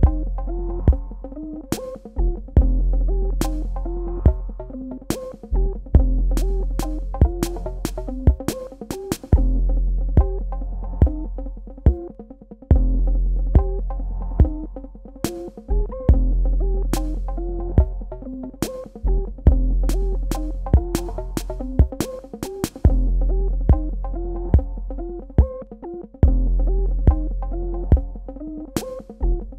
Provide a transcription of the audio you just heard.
(no speech)